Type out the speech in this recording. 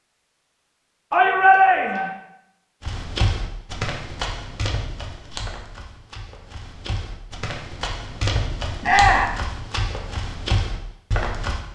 Are you ready?